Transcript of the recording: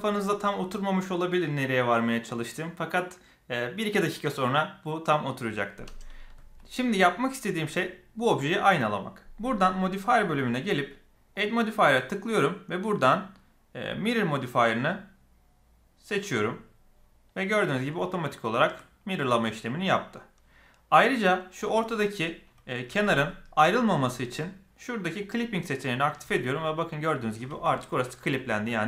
Kafanızda tam oturmamış olabilir nereye varmaya çalıştım. Fakat 1-2 dakika sonra bu tam oturacaktır. Şimdi yapmak istediğim şey bu objeyi aynalamak. Buradan Modifier bölümüne gelip Add Modifier'a tıklıyorum ve buradan Mirror Modifier'ını seçiyorum. Ve gördüğünüz gibi otomatik olarak mirrorlama işlemini yaptı. Ayrıca şu ortadaki kenarın ayrılmaması için şuradaki clipping seçeneğini aktif ediyorum ve bakın gördüğünüz gibi artık orası kliplendi, yani